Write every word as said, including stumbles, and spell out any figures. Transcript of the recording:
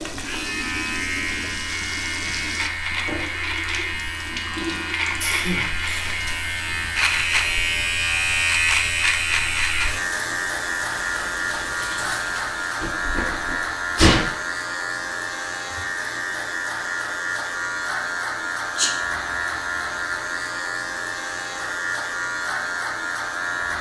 (no speech)